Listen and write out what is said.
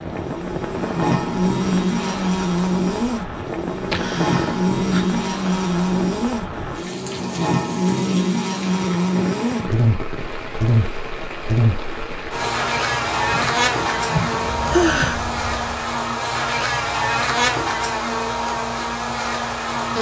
(no speech)